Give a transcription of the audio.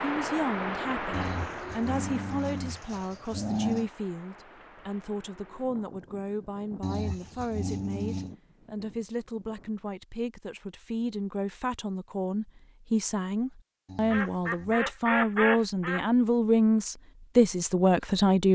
He was young and happy, and as he followed his plough across the dewy field, and thought of the corn that would grow by and by in the furrows it made, and of his little black and white pig that would feed and grow fat on the corn, he sang, "And while the red fire roars and the anvil rings, this is the work that I do